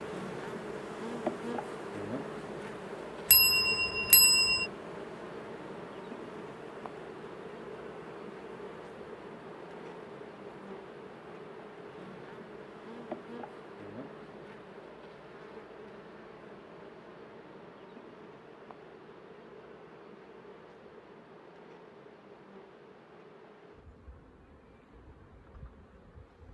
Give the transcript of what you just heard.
(no speech)